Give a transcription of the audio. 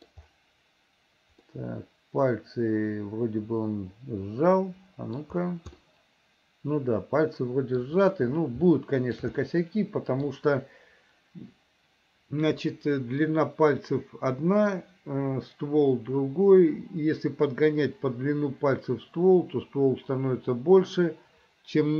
Так, пальцы вроде бы он сжал. А ну-ка. Ну да, пальцы вроде сжаты. Ну, будут, конечно, косяки, потому что, значит, длина пальцев одна, ствол другой. Если подгонять под длину пальцев ствол, то ствол становится больше, чем